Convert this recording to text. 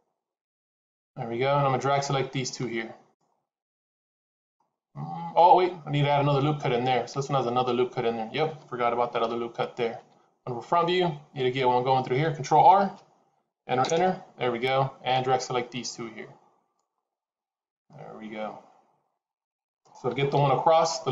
There we go, and I'm going to drag select these two here. Oh wait, I need to add another loop cut in there. So this one has another loop cut in there. Yep, forgot about that other loop cut there. Under front view, need to get one going through here. Control R, enter, there we go, and direct select these two here. There we go. So to get the one across, the